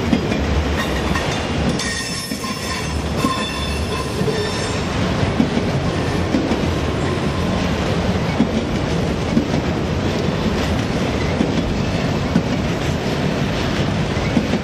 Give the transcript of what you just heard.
(no speech)